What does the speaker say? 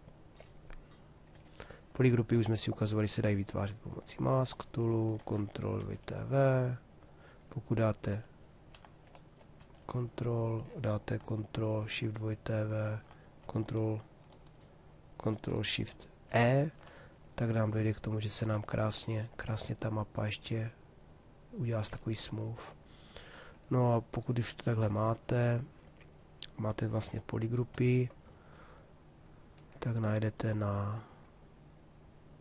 Polygrupy už jsme si ukazovali, se dají vytvářet pomocí mask toolu, Ctrl VTV. Pokud dáte Ctrl Shift 2TV, Ctrl Shift E, tak nám dojde k tomu, že se nám krásně ta mapa ještě udělá takový smooth. No a pokud už to takhle máte vlastně polygrupy, tak najdete na